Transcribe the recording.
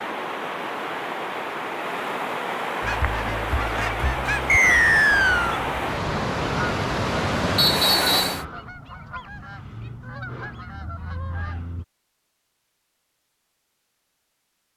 (no speech)